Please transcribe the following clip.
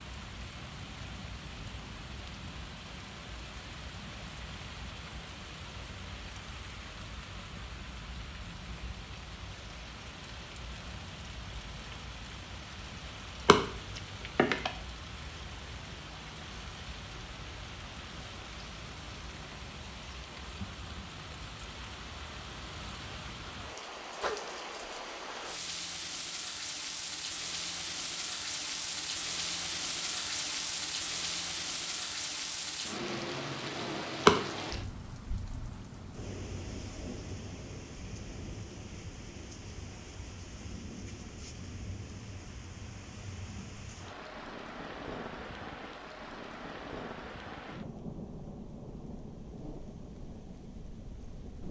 (no speech)